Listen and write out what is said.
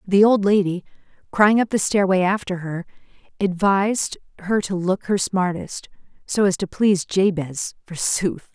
The old lady, crying up the stairway after her, advised her to look her smartest, so as to please Jabez, forsooth.